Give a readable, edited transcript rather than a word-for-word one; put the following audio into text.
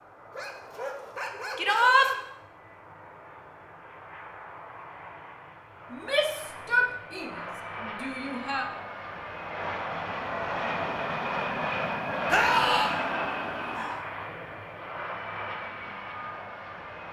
Get off! Mr. Penis, do you have...